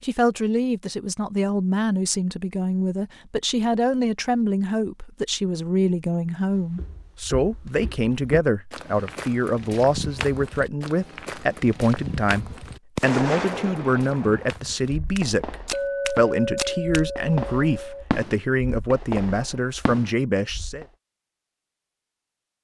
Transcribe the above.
She felt relieved that it was not the old man who seemed to be going with her, but she had only a trembling hope that she was really going home. So they came together, out of fear of the losses they were threatened with, at the appointed time. And the multitude were numbered at the city Bezek, fell into tears and grief at the hearing of what the ambassadors from Jabesh said.